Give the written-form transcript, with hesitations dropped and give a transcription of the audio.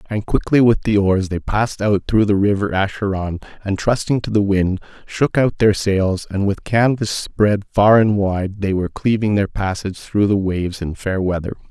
And quickly with the oars they passed out through the river Acheron, and trusting to the wind, shook out their sails, and with canvas spread far and wide, they were cleaving their passage through the waves in fair weather.